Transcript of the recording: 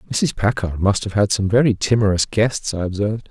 Mrs. Packard must have had some very timorous guests, I observed.